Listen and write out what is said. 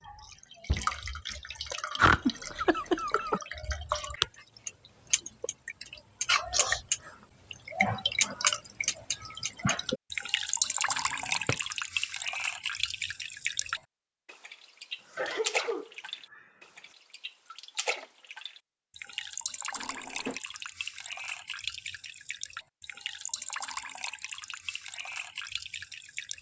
(no speech)